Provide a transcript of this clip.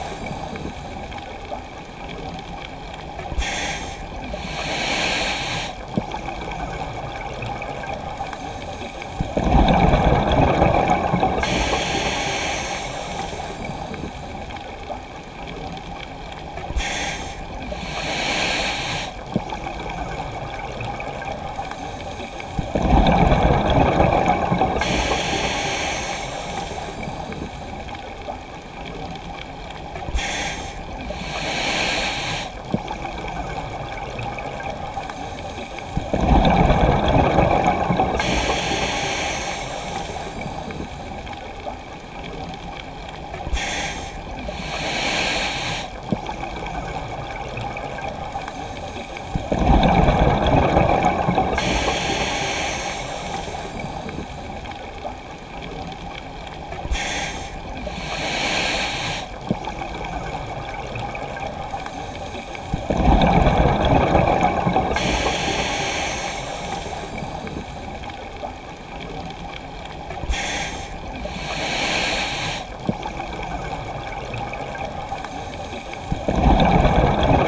(no speech)